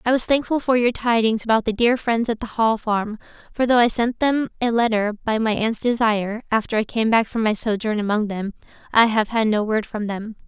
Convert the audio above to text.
I was thankful for your tidings about the dear friends at the Hall farm, for though I sent them a letter by my aunt's desire, after I came back from my sojourn among them, I have had no word from them.